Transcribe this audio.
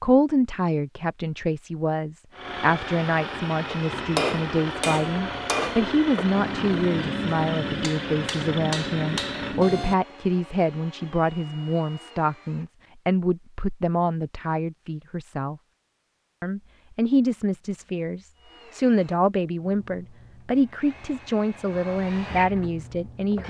Cold and tired Captain Tracy was, after a night's march in the streets and a day's fighting, but he was not too weary to smile at the dear faces around him, or to pat Kitty's head when she brought his warm stockings and would put them on the tired feet herself. And he dismissed his fears. Soon the doll baby whimpered, but he creaked his joints a little, and that amused it, and he